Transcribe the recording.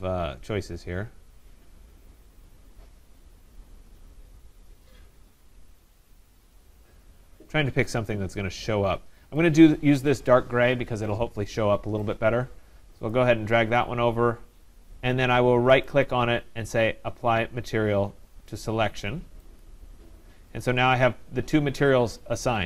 choices here. I'm trying to pick something that's going to show up. I'm going to use this dark gray because it'll hopefully show up a little bit better. So I'll go ahead and drag that one over, and then I will right-click on it and say Apply Material to Selection. And so now I have the two materials assigned.